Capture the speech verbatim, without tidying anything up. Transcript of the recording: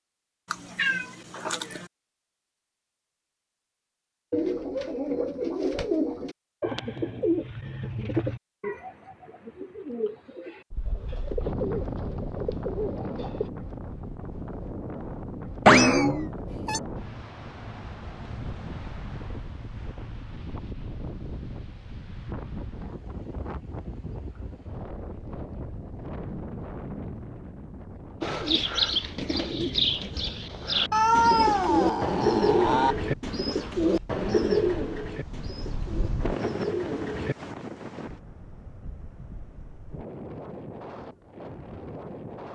(no speech)